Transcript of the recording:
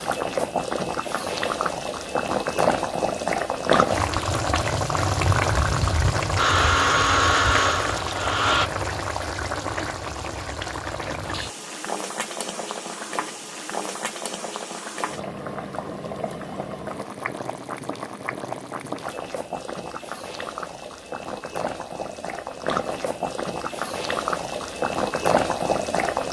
(no speech)